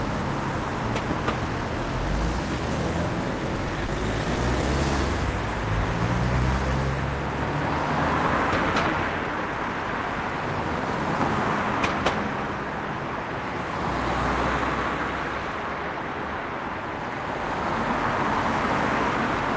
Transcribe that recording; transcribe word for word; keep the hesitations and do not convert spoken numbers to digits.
(no speech)